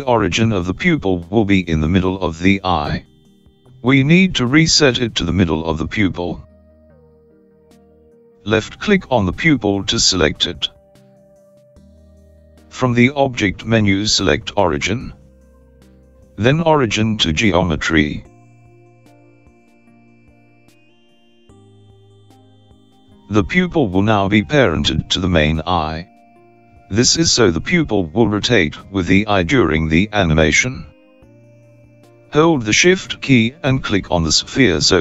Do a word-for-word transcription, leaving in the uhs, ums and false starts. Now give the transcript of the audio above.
The origin of the pupil will be in the middle of the eye. We need to reset it to the middle of the pupil. Left-click on the pupil to select it. From the Object menu, select Origin. Then Origin to Geometry. The pupil will now be parented to the main eye. This is so the pupil will rotate with the eye during the animation. Hold the Shift key and click on the sphere so